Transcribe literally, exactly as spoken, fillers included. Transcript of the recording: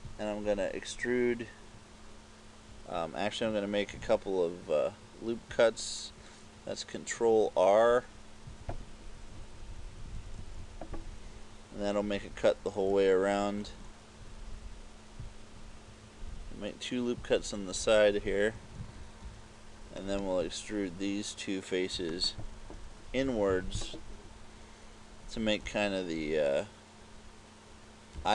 and I'm going to extrude. Um, actually, I'm going to make a couple of uh, loop cuts. That's Control R, and that'll make a cut the whole way around. Make two loop cuts on the side here, and then we'll extrude these two faces inwards to make kind of the uh,